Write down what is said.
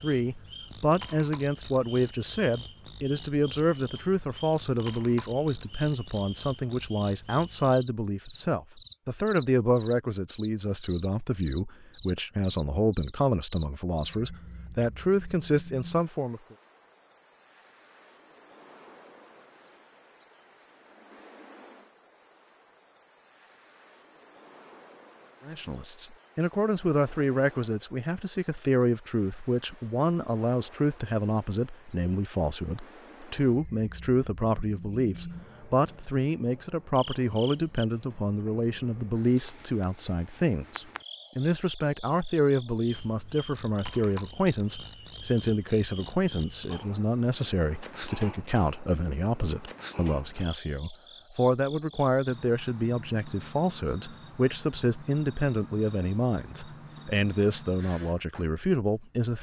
3, but, as against what we've just said, it is to be observed that the truth or falsehood of a belief always depends upon something which lies outside the belief itself. The third of the above requisites leads us to adopt the view, which has on the whole been commonest among philosophers, that truth consists in some form of rationalists. In accordance with our 3 requisites, we have to seek a theory of truth which, 1. allows truth to have an opposite, namely falsehood, 2. makes truth a property of beliefs, but 3. makes it a property wholly dependent upon the relation of the beliefs to outside things. In this respect, our theory of belief must differ from our theory of acquaintance, since in the case of acquaintance it was not necessary to take account of any opposite, loves Cassio, for that would require that there should be objective falsehoods which subsist independently of any minds, and this, though not logically refutable, is a